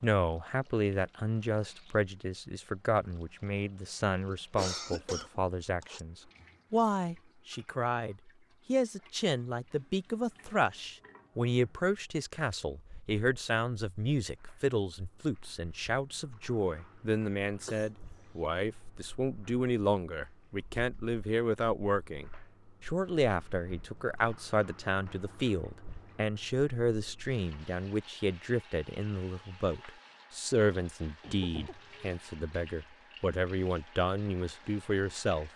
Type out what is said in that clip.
No, happily that unjust prejudice is forgotten which made the son responsible for the father's actions. Why, she cried, he has a chin like the beak of a thrush. When he approached his castle, he heard sounds of music, fiddles and flutes, and shouts of joy. Then the man said, Wife, this won't do any longer. We can't live here without working. Shortly after, he took her outside the town to the field, and showed her the stream down which he had drifted in the little boat. Servants indeed, answered the beggar. Whatever you want done, you must do for yourself.